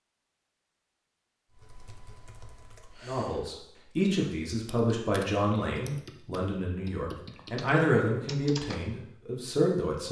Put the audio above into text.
Novels. Each of these is published by John Lane, London and New York, and either of them can be obtained, absurd though it